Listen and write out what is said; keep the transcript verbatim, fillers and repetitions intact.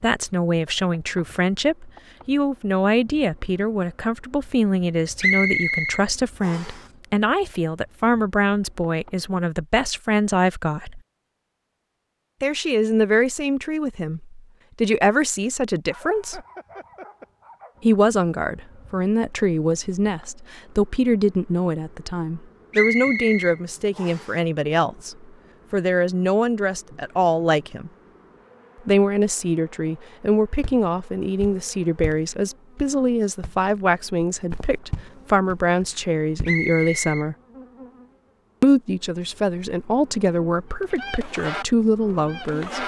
That's no way of showing true friendship. You've no idea, Peter, what a comfortable feeling it is to know that you can trust a friend. And I feel that Farmer Brown's boy is one of the best friends I've got. There she is in the very same tree with him. Did you ever see such a difference? He was on guard, for in that tree was his nest, though Peter didn't know it at the time. There was no danger of mistaking him for anybody else, for there is no one dressed at all like him. They were in a cedar tree, and were picking off and eating the cedar berries as busily as the five waxwings had picked Farmer Brown's cherries in the early summer. Smoothed each other's feathers, and altogether were a perfect picture of two little lovebirds.